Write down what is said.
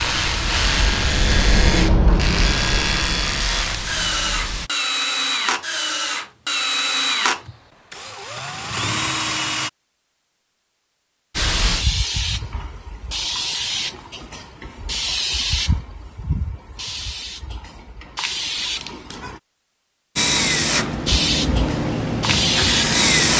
(no speech)